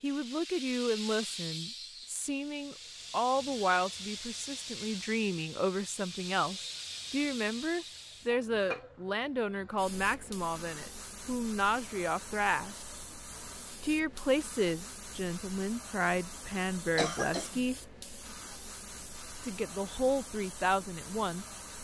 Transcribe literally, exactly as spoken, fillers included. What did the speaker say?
He would look at you and listen, seeming all the while to be persistently dreaming over something else. Do you remember? There's a landowner called Maximov in it, whom Nozdryov thrashed. To your places, gentlemen, cried Pan Variablevsky. To get the whole three thousand at once,